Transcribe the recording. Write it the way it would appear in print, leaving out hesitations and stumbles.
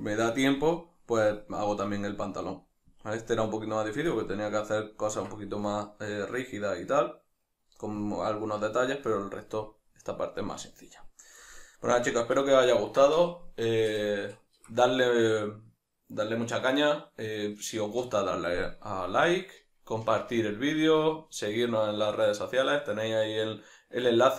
me da tiempo, pues hago también el pantalón. ¿Vale? Este era un poquito más difícil porque tenía que hacer cosas un poquito más rígidas y tal, con algunos detalles, pero el resto, esta parte es más sencilla. Bueno, chicos, espero que os haya gustado. Darle mucha caña. Si os gusta, darle a like, compartir el vídeo, seguirnos en las redes sociales. Tenéis ahí el enlace